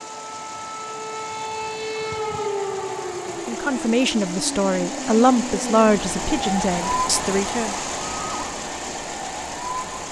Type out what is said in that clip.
In confirmation of the story, a lump as large as a pigeon's egg is the return.